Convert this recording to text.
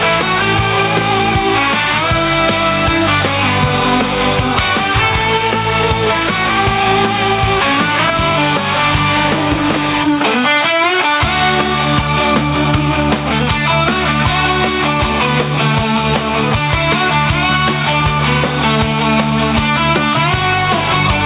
(no speech)